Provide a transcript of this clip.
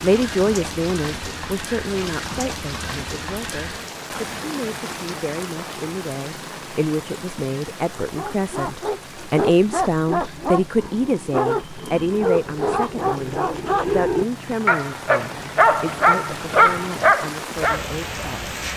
Lady Julia's manners were certainly not quite so to Mrs. Roper, but she made the tea very much in the way in which it was made at Burton Crescent, and Ames found that he could eat his egg, at any rate on the second morning, without any tremor in his voice, in spite of the coronet on the silver egg cup.